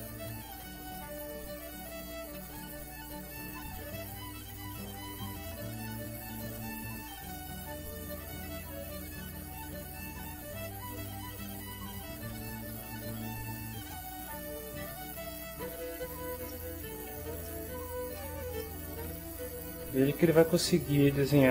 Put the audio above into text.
Veja que ele vai conseguir desenhar